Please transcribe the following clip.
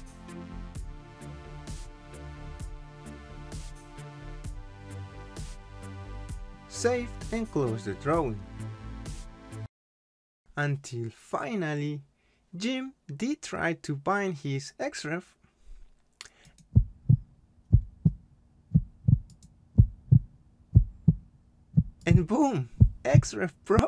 Save and close the drawing. Until finally, Jim did try to bind his XREF and boom, XREF broke.